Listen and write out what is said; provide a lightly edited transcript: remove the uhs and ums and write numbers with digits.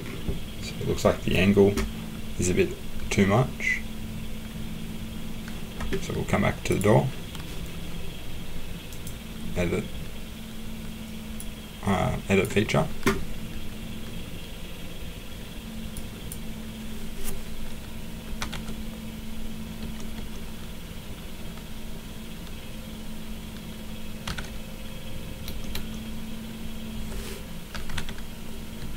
So it looks like the angle is a bit too much. So we'll come back to the door, edit feature,